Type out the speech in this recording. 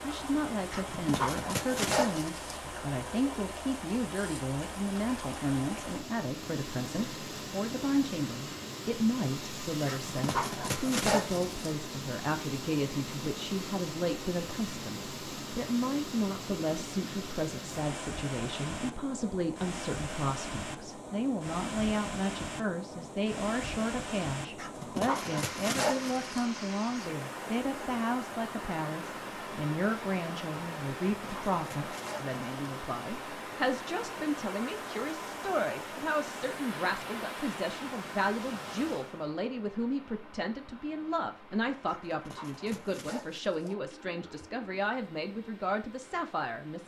I should not like to offend you, I heard her saying, but I think we'll keep you, dirty boy, in the mantle ornaments and attic for the present, or the barn chamber. It might, the letter said, prove a dull place for her after the gaiety to which she had of late been accustomed. It might not the less suit her present sad situation and possibly uncertain prospects. They will not lay out much at first, as they are short of cash. But if ever good luck comes along, they'll fit up the house like a palace, and your grandchildren will reap the profit, Redmain replied. Has just been telling me a curious story of how a certain rascal got possession of a valuable jewel from a lady with whom he pretended to be in love, and I thought the opportunity a good one for showing you a strange discovery I have made with regard to the sapphire, Miss